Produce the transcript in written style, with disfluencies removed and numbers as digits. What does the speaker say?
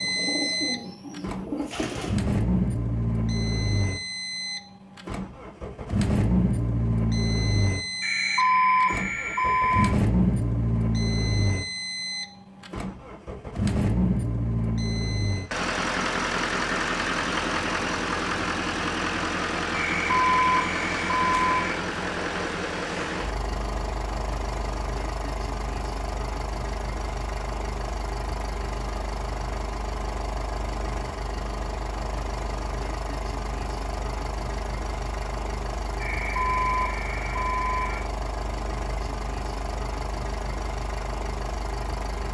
(no speech)